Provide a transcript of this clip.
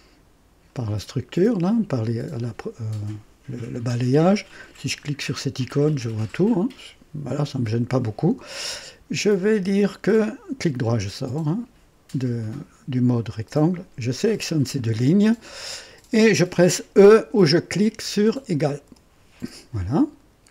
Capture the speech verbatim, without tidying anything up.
par la structure, là, par les, la, euh, le, le balayage. Si je clique sur cette icône, je vois tout. Hein. Voilà, ça ne me gêne pas beaucoup. Je vais dire que, clic droit, je sors hein, de, du mode rectangle. Je sélectionne ces deux lignes et je presse E ou je clique sur égal. Voilà.